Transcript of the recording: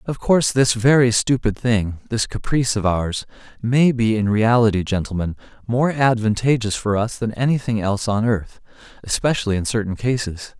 Of course, this very stupid thing, this caprice of ours, may be in reality, gentlemen, more advantageous for us than anything else on earth, especially in certain cases.